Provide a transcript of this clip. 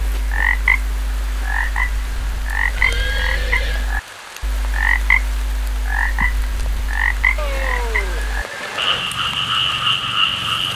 (no speech)